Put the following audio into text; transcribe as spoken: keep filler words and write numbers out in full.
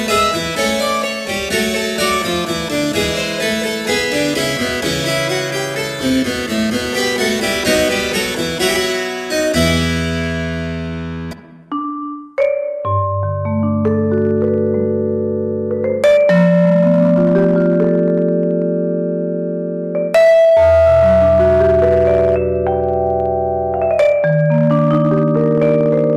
(no speech)